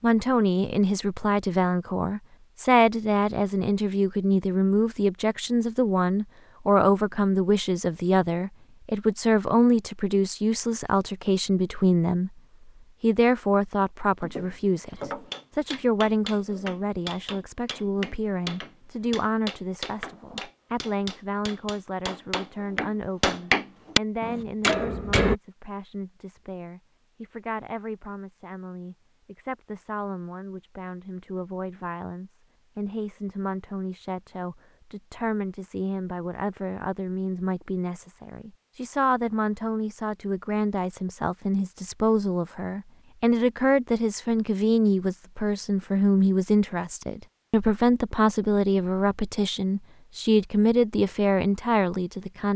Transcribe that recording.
Montoni, in his reply to Valancourt, said that as an interview could neither remove the objections of the one or overcome the wishes of the other, it would serve only to produce useless altercation between them. He therefore thought proper to refuse it. Such of your wedding clothes are ready, I shall expect you will appear in, to do honour to this festival. At length Valancourt's letters were returned unopened, and then, in the first moments of passionate despair, he forgot every promise to Emily, except the solemn one which bound him to avoid violence, and hastened to Montoni's chateau, determined to see him by whatever other means might be necessary. She saw that Montoni sought to aggrandize himself in his disposal of her, and it occurred that his friend Cavigni was the person for whom he was interested. To prevent the possibility of a repetition, she had committed the affair entirely to the